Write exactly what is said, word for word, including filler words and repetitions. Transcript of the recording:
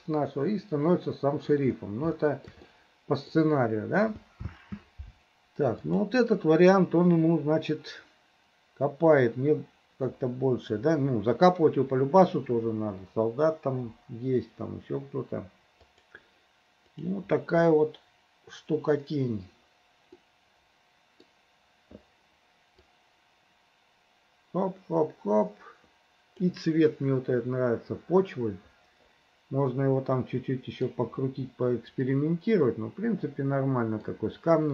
нашего и становится сам шерифом. Но это по сценарию, да? Так, ну вот этот вариант, он ему, значит, копает мне как-то больше, да? Ну, закапывать его по любасу тоже надо. Солдат там есть, там еще кто-то. Ну, такая вот штукотень. Хоп-хоп-хоп. И цвет мне вот этот нравится, почвы. Можно его там чуть-чуть еще покрутить, поэкспериментировать. Но в принципе нормально такой. С камнем